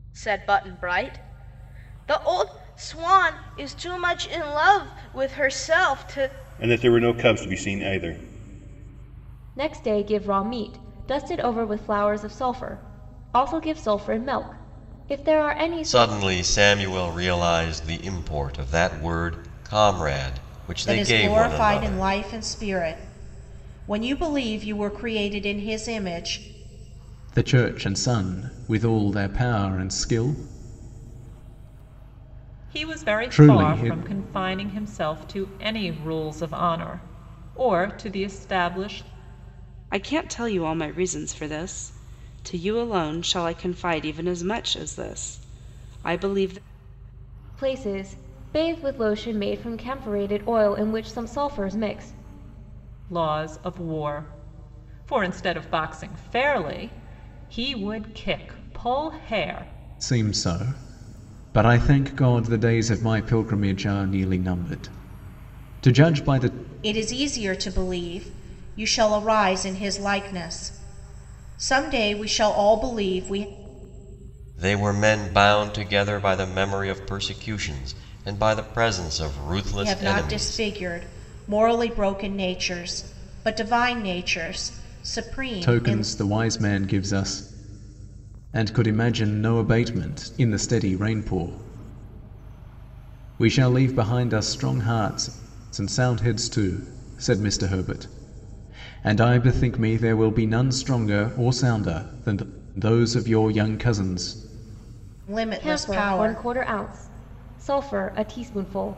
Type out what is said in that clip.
said Button-Bright. "The old swan is too much in love with herself to—" And that there were no cubs to be seen either. Next day give raw meat, dusted over with flowers of sulfur. Also give sulfur and milk. If there are any... Suddenly Samuel realized the import of that word, comrade, which they gave one another. It is glorified in life and spirit. When you believe you were created in His image, the Church and Son, with all their power and skill. He was very far from confining himself to any rules of honor, or to the established... I can't tell you all my reasons for this. To you alone shall I confide even as much as this. I believe that... Places, bathe with lotion made from camphorated oil in which some sulfur is mixed. Laws of war. For instead of boxing fairly, he would kick, pull hair. Seems so. But I thank God the days of my pilgrimage are nearly numbered. To judge by the... It is easier to believe. You shall arise in His likeness. Some day we shall all believe we... They were men bound together by the memory of persecutions and by the presence of ruthless enemies. We have not disfigured, morally broken natures, but divine natures, supreme... Tokens the wise man gives us, and could imagine no abatement in the steady rainpour. We shall leave behind us strong hearts, and sound heads too, said Mr. Herbert. And I bethink me there will be none stronger or sounder than those of your young cousins. Limitless power. 1/4 ounce. Sulfur, a teaspoonful.